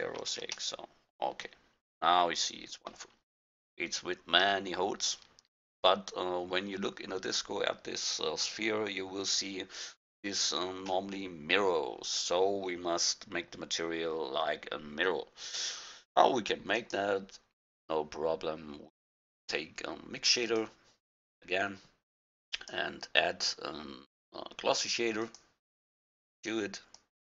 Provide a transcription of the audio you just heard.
0.06. So okay, now we see it's wonderful. It's with many holes, but when you look in a disco at this sphere, you will see this normally mirrors. So we must make the material like a mirror. How we can make that? No problem. Take a mix shader again and add a glossy shader to it.